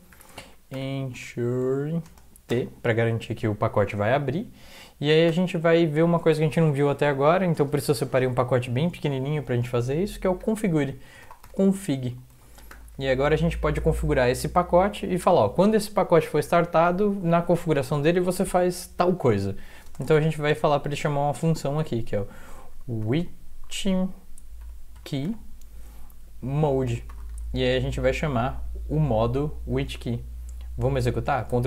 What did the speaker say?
Ensure T, para garantir que o pacote vai abrir. E aí a gente vai ver uma coisa que a gente não viu até agora, então por isso eu separei um pacote bem pequenininho para a gente fazer isso, que é o configure, config. E agora a gente pode configurar esse pacote e falar, ó, quando esse pacote for startado, na configuração dele você faz tal coisa. Então a gente vai falar para ele chamar uma função aqui, que é o which key mode. E aí a gente vai chamar o modo which key. Vamos executar? Ctrl